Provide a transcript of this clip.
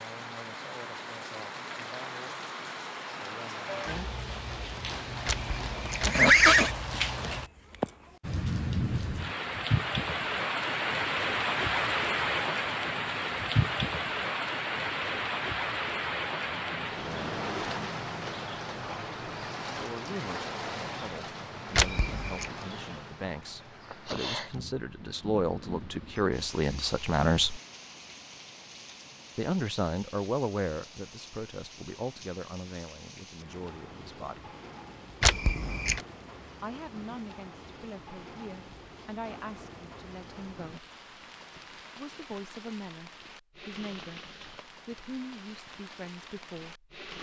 Hanggang sa oras na ito aking trabaho, so yan, For rumors of trouble among the health commission of the banks, but it was considered disloyal to look too curiously into such matters. The undersigned are well aware that this protest will be altogether unavailing with the majority of this body. I have none against Filippo here, and I ask you to let him go. It was the voice of a miller, his neighbour, with whom he used to be friends before.